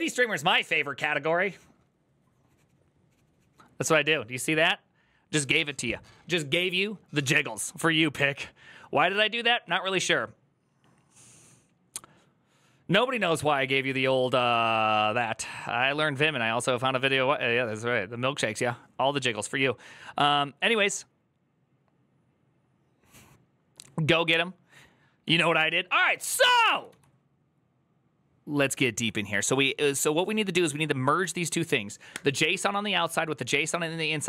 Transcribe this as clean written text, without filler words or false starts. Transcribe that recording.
Streamer is my favorite category. That's what I do. Do you see that? Just gave it to you. Just gave you the jiggles for you, Pick. Why did I do that? Not really sure. Nobody knows why I gave you the old, that. I learned Vim, and I also found a video. Yeah, that's right. The milkshakes, yeah. All the jiggles for you. Anyways. Go get them. You know what I did? All right, so let's get deep in here. So what we need to do is we need to merge these two things. The JSON on the outside with the JSON on the inside.